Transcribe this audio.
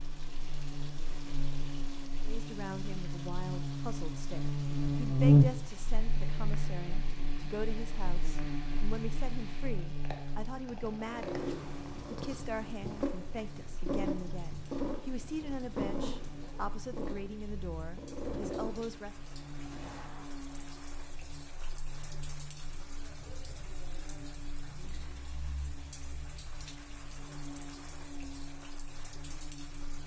Gazed around him with a wild, puzzled stare. He begged us to send for the commissariat, to go to his house, and when we set him free, I thought he would go mad with me. He kissed our hands and thanked us again and again. He was seated on a bench, opposite the grating in the door, his elbows resting.